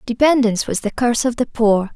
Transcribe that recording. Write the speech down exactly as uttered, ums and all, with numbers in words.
Dependence was the curse of the poor.